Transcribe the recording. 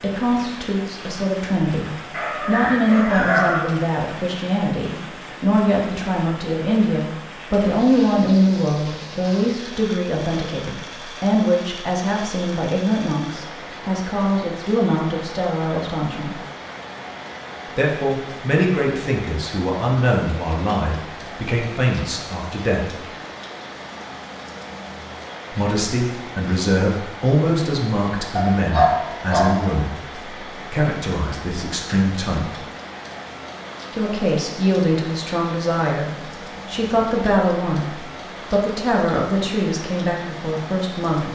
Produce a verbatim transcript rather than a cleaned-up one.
It constitutes a sort of trinity, not in any point resembling that of Christianity, nor yet the Trimurti of India, but the only one in the world the least degree authenticated, and which, as half seen by ignorant monks, has caused its due amount of sterile astonishment. Therefore, many great thinkers who were unknown while alive became famous after death. Modesty and reserve, almost as marked in the men as in the women, characterized this extreme type. Your case yielding to the strong desire, she thought the battle won, but the terror of the trees came back before the first month